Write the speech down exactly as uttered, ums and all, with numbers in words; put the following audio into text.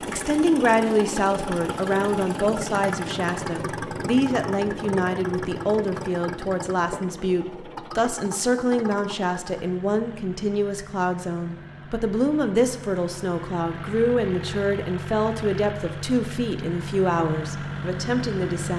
Extending gradually southward around on both sides of Shasta, these at length united with the older field towards Lassen's Butte, thus encircling Mount Shasta in one continuous cloud zone. But the bloom of this fertile snow cloud grew and matured and fell to a depth of two feet in a few hours of attempting the descent.